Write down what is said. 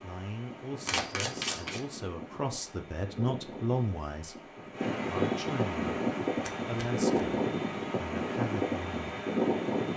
lying also dressed and also across the bed, not longwise, are a Chinaman, a Lascar, and a Californian.